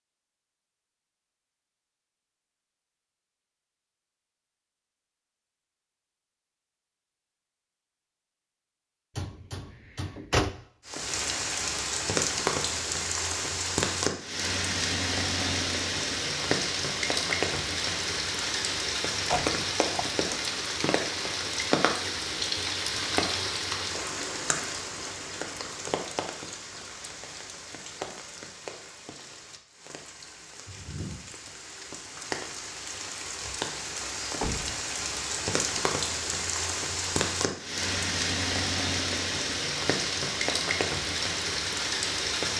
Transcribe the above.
(no speech)